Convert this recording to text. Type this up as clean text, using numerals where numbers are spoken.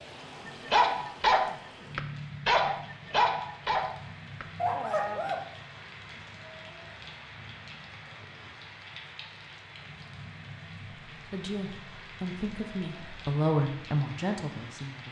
Adieu, and think of me, a lower and more gentle voice in